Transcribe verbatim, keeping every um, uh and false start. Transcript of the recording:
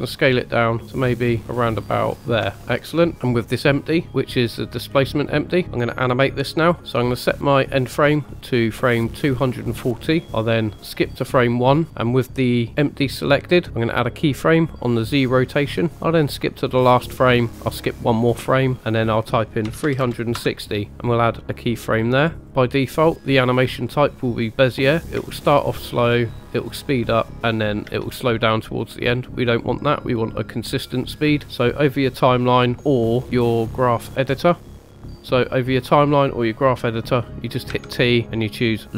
I'll scale it down to maybe around about there. Excellent. And with this empty, which is the displacement empty, I'm going to animate this now. So I'm going to set my end frame to frame two hundred forty. I'll then skip to frame one, and with the empty selected, I'm going to add a keyframe on the Z rotation. I'll then skip to the last frame. I'll skip one more frame, and then I'll type in three hundred sixty, and we'll add a keyframe there. By default, the animation type will be Bezier. It will start off slow, it will speed up, and then it will slow down towards the end. We don't want that. We want a consistent speed. So over your timeline or your graph editor. So over your timeline or your graph editor, you just hit T and you choose